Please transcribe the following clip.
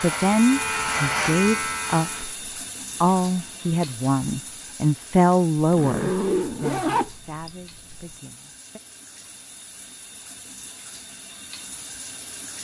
But then he gave up all he had won and fell lower than his savage beginning.